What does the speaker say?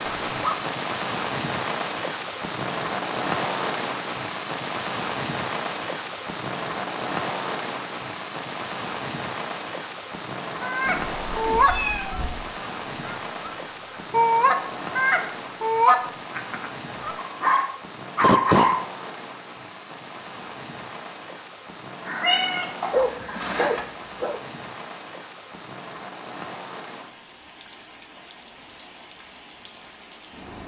(no speech)